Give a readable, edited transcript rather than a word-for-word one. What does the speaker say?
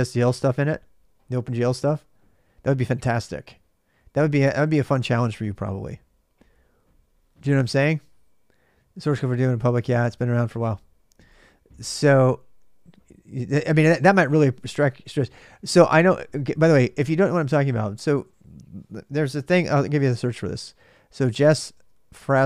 SGL stuff in it, the OpenGL stuff. That would be fantastic. That would be a fun challenge for you probably. Do you know what I'm saying? The source code we're doing in public, yeah, it's been around for a while. So, I mean, that might really stress. So I know, by the way, if you don't know what I'm talking about, so there's a thing, I'll give you the search for this. So Jess Fraser